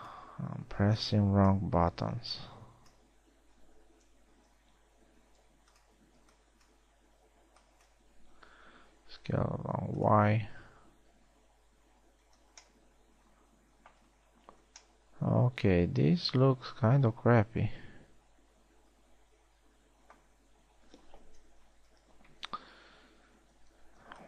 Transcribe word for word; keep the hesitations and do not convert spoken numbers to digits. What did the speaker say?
I'm pressing wrong buttons. Scale along Y. Okay, this looks kind of crappy.